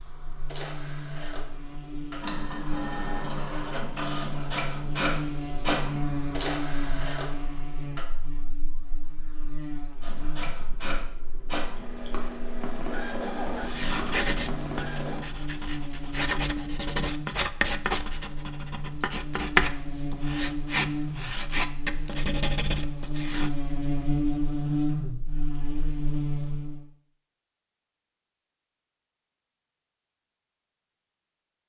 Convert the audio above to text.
(no speech)